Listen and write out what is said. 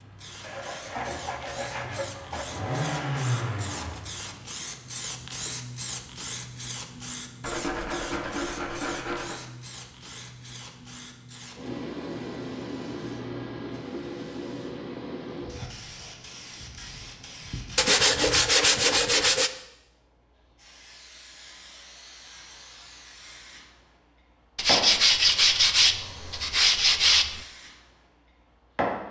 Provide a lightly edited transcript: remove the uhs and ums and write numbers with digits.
(no speech)